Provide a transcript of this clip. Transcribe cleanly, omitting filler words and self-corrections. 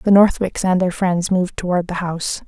The Northwicks and their friends moved toward the house.